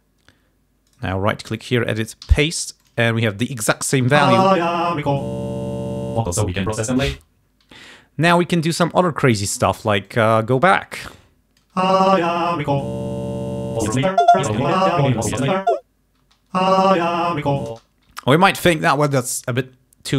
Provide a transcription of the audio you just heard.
Now right click here, edit, paste, and we have the exact same value. So we can process them later. Now we can do some other crazy stuff like go back. We might think that, well, that's a bit too